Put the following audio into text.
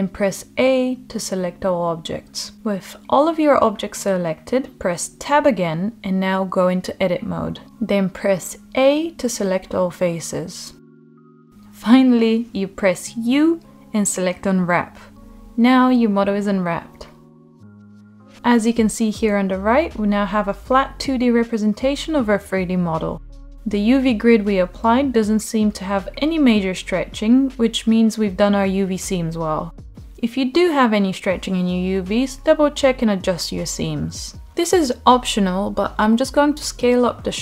and press A to select all objects. With all of your objects selected, press Tab again and now go into edit mode. Then press A to select all faces. Finally, you press U and select Unwrap. Now your model is unwrapped. As you can see here on the right, we now have a flat 2D representation of our 3D model. The UV grid we applied doesn't seem to have any major stretching, which means we've done our UV seams well. If you do have any stretching in your UVs, double check and adjust your seams. This is optional, but I'm just going to scale up the